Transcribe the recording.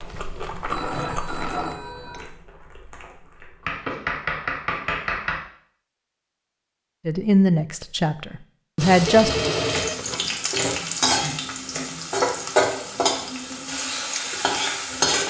In the next chapter. You had just